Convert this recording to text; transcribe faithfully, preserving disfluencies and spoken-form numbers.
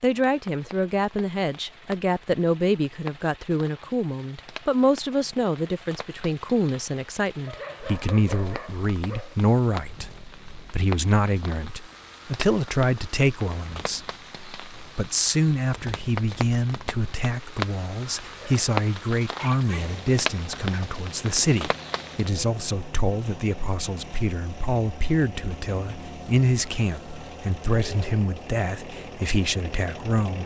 They dragged him through a gap in the hedge, a gap that no baby could have got through in a cool moment. But most of us know the difference between coolness and excitement. He could neither read nor write, but he was not ignorant. Attila tried to take Orleans, but soon after he began to attack the walls, he saw a great army at a distance coming towards the city. It is also told that the apostles Peter and Paul appeared to Attila in his camp and threatened him with death if he should attack Rome.